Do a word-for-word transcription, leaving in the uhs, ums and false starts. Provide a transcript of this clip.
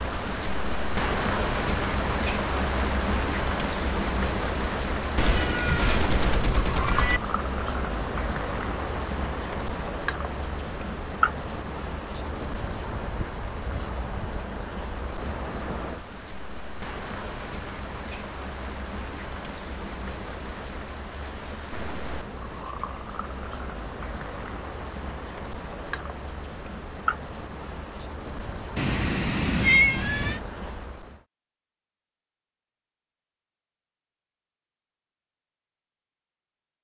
(no speech)